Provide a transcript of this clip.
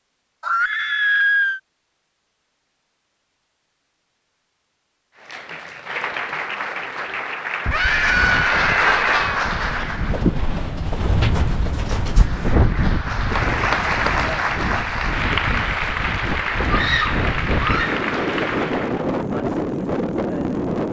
(no speech)